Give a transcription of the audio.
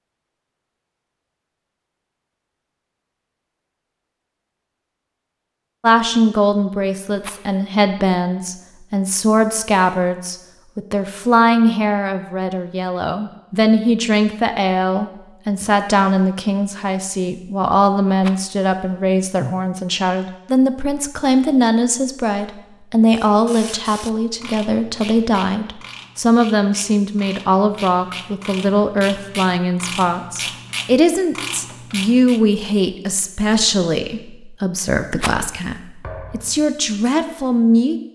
Flashing golden bracelets and headbands, and sword scabbards, with their flying hair of red or yellow. Then he drank the ale, and sat down in the king's high seat, while all the men stood up and raised their horns and shouted. Then the prince claimed the nun as his bride, and they all lived happily together till they died. Some of them seemed made all of rock, with the little earth lying in spots. It isn't you we hate especially, observed the glass cat. It's your dreadful mute